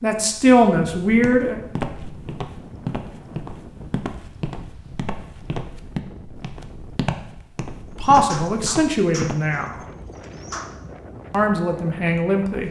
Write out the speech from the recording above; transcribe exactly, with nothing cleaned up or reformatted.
That stillness, weird. Possible, accentuated now. Arms let them hang limply.